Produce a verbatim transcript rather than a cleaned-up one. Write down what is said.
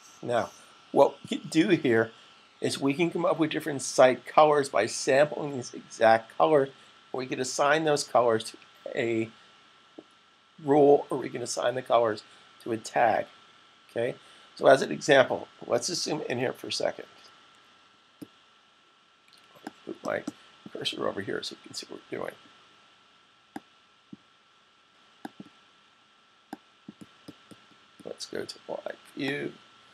Now, what we can do here is we can come up with different site colors by sampling these exact colors. We can assign those colors to a rule, or we can assign the colors to a tag. Okay? So as an example, let's just zoom in here for a second. Put my cursor over here so we can see what we're doing. Let's go to live view.